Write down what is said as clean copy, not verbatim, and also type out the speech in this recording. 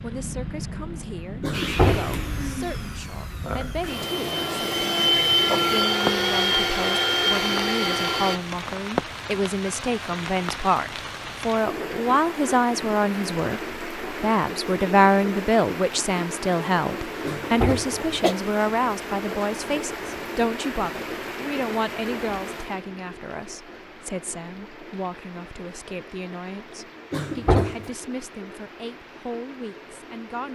When the circus comes here, hello, certain Shaw, and Betty too. What he knew was a hollow mockery. It was a mistake on Ben's part. For while his eyes were on his work, Babs were devouring the bill which Sam still held, and her suspicions were aroused by the boys' faces. "Don't you bother. We don't want any girls tagging after us," said Sam, walking off to escape the annoyance. Teacher had dismissed them for 8 whole weeks and gone